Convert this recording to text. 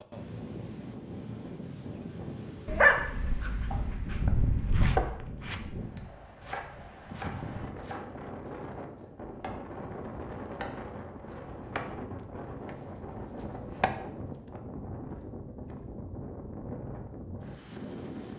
(no speech)